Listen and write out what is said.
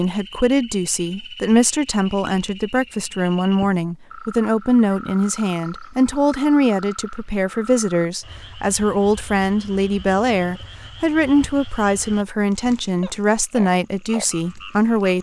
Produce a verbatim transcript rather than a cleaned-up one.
had quitted Ducie that Mister Temple entered the breakfast room one morning with an open note in his hand, and told Henrietta to prepare for visitors, as her old friend, Lady Bellair, had written to apprise him of her intention to rest the night at Ducie on her way